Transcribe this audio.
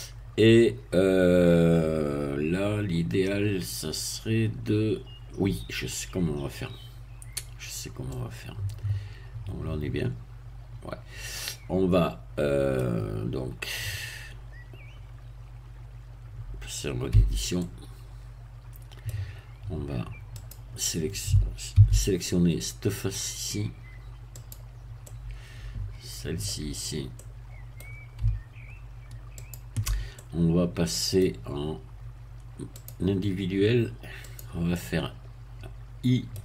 Et là, l'idéal, ça serait de... Oui, je sais comment on va faire. Je sais comment on va faire. Donc là, on est bien. Ouais. On va donc passer en mode édition. On va sélectionner cette face ici. Celle-ci ici. On va passer en individuel. On va faire I